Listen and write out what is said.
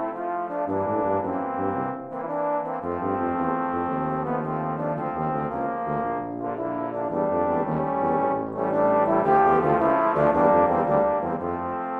(no speech)